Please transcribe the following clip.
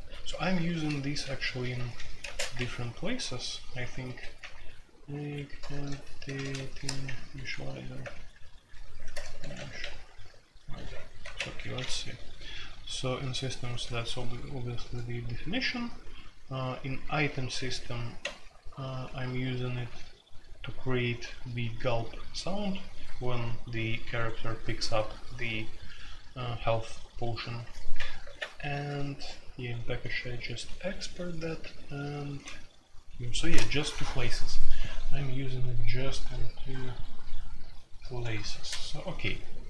So I'm using these actually in different places, I think. Visualizer. Okay, let's see. So in systems, that's obviously the definition. In item system, I'm using it to create the gulp sound when the character picks up the health potion. And yeah, in package I just export that, and so yeah, just 2 places. I'm using it just in 2 places. So okay,